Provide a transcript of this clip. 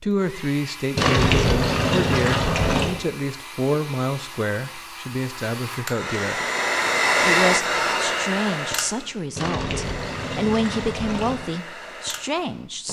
2 or 3 state gates per year, each at least 4 miles square, should be established without delay. It was strange, such a result. And when he became wealthy, strange,